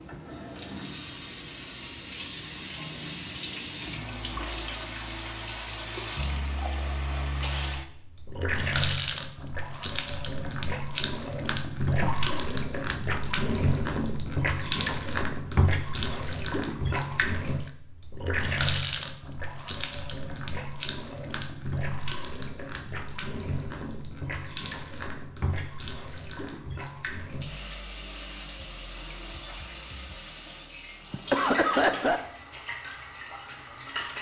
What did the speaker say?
(no speech)